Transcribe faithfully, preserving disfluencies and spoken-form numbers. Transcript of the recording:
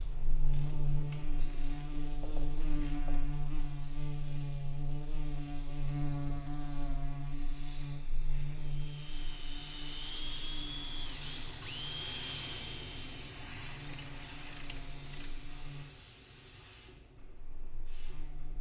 (no speech)